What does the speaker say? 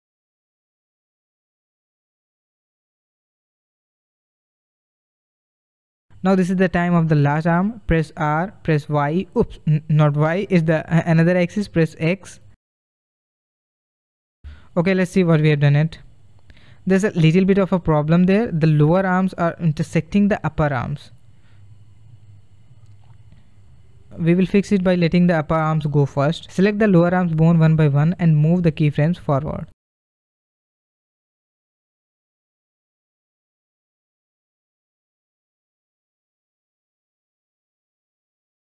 Now this is the time of the last arm. Press R, press Y. Oops, not Y, is the another axis. Press X. Okay, let's see what we have done it. There's a little bit of a problem there. The lower arms are intersecting the upper arms. We will fix it by letting the upper arms go first. Select the lower arms bone one by one and move the keyframes forward.